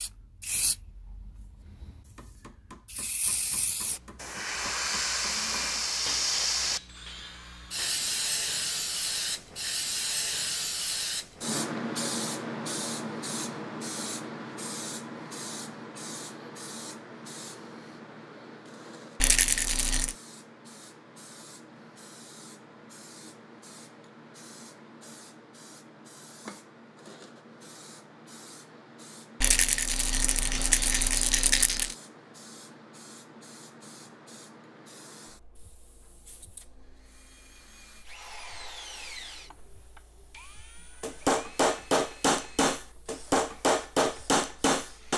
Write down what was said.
(no speech)